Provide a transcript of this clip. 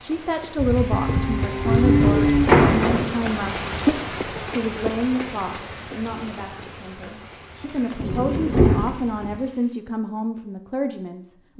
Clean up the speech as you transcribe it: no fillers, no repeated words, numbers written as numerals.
She fetched a little box from the corner door of the one-time Marquis, who was laying the cloth, but not in the basket of pampers. "You've been a proposing to me off and on ever since you come home from the clergyman's.